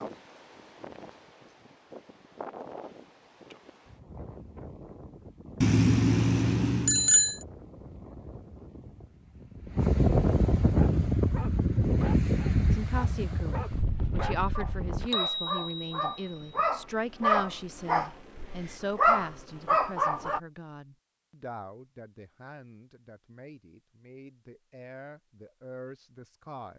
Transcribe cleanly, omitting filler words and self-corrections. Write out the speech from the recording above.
Cassiacum, which he offered for his use while he remained in Italy. "Strike now," she said, and so passed into the presence of her god. Doubt that the hand that made it made the air, the earth, the sky.